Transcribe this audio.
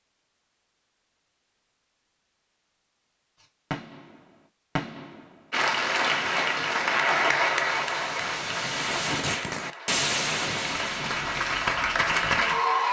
(no speech)